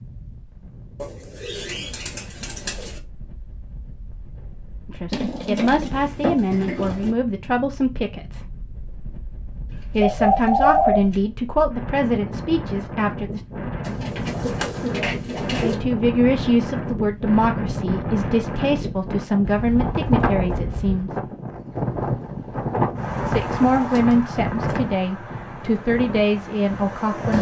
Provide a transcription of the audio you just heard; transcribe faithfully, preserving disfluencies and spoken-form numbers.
It must pass the amendment or remove the troublesome pickets. It is sometimes awkward indeed to quote the President's speeches after the a too vigorous use of the word democracy is distasteful to some government dignitaries, it seems. Six more women sentenced today to thirty days in Occoquan